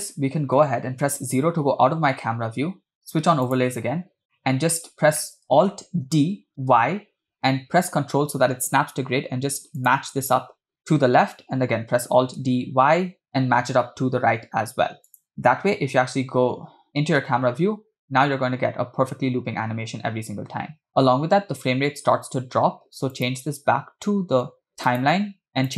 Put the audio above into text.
we can go ahead and press 0 to go out of my camera view, switch on overlays again, and just press Alt D, Y, and press Control so that it snaps to grid, and just match this up to the left, and again press Alt D, Y, and match it up to the right as well. That way, if you actually go into your camera view, now you're going to get a perfectly looping animation every single time. Along with that, the frame rate starts to drop, so change this back to the timeline and